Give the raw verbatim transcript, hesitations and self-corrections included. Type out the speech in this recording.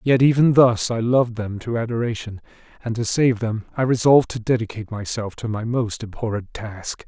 Yet even thus I loved them to adoration, and to save them I resolved to dedicate myself to my most abhorred task.